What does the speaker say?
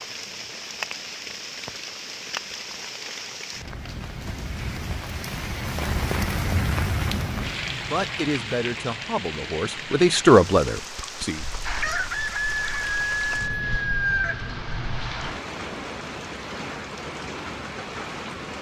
But it is better to hobble the horse with a stirrup leather. See.